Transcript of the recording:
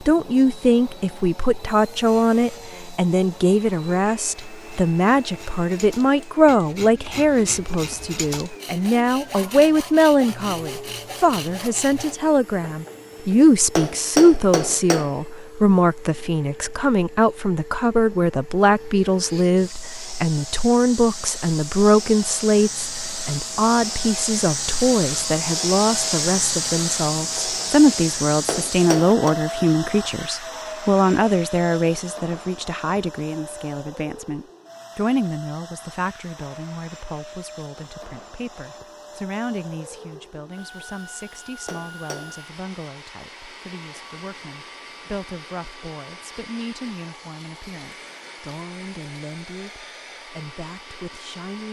Don't you think if we put Tacho on it and then gave it a rest, the magic part of it might grow like hair is supposed to do? And now, away with melancholy. Father has sent a telegram. You speak sooth, O Cyril, remarked the phoenix, coming out from the cupboard where the black beetles lived, and the torn books and the broken slates and odd pieces of toys that had lost the rest of themselves. Some of these worlds sustain a low order of human creatures, while on others there are races that have reached a high degree in the scale of advancement. Joining the mill was the factory building where the pulp was rolled into print paper. Surrounding these huge buildings were some 60 small dwellings of the bungalow type for the use of the workmen, built of rough boards, but neat and uniform in appearance. Darned and mended, and backed with shiny